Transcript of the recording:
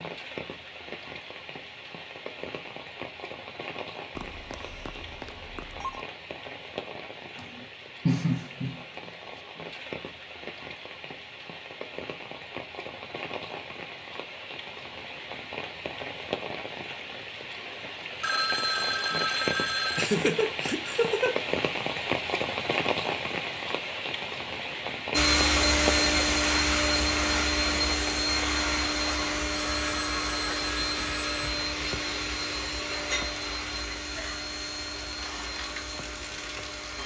(no speech)